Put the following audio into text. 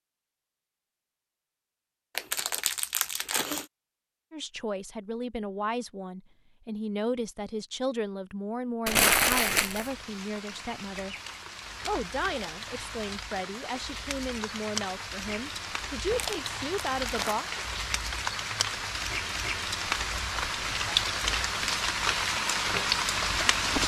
His choice had really been a wise one, and he noticed that his children lived more and more in their palace and never came near their stepmother. "Oh, Dinah," exclaimed Freddie as she came in with more milk for him. "Did you take Snoop out of the box?"